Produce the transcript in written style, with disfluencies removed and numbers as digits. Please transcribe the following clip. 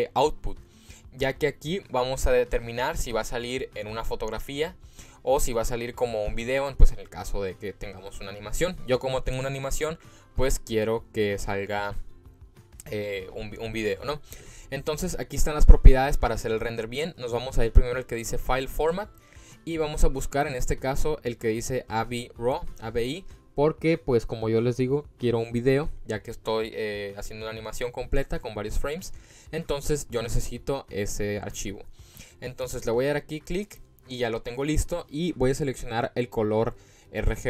output, ya que aquí vamos a determinar si va a salir en una fotografía o si va a salir como un video, pues en el caso de que tengamos una animación. Yo como tengo una animación, pues quiero que salga un video, ¿no? Entonces aquí están las propiedades para hacer el render bien. Nos vamos a ir primero al que dice File Format y vamos a buscar en este caso el que dice AVI RAW, AVI, porque pues como yo les digo, quiero un video, ya que estoy haciendo una animación completa con varios frames. Entonces yo necesito ese archivo. Entonces le voy a dar aquí clic y ya lo tengo listo, y voy a seleccionar el color RGB.